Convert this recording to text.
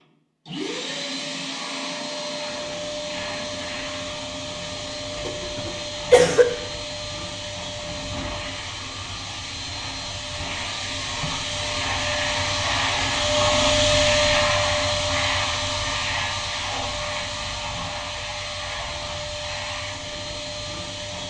(no speech)